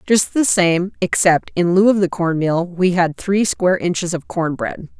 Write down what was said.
Just the same, except in lieu of the cornmeal, we had 3 square inches of cornbread.